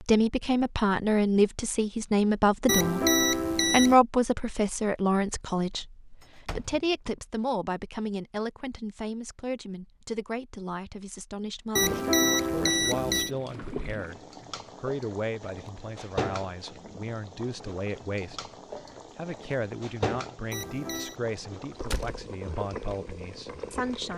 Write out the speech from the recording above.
Demi became a partner and lived to see his name above the door, and Rob was a professor at Lawrence College. But Teddy eclipsed them all by becoming an eloquent and famous clergyman, to the great delight of his astonished mother. If, while still unprepared, hurried away by the complaints of our allies, we are induced to lay it waste, have a care that we do not bring deep disgrace and deep perplexity upon Peloponnese. Sunshine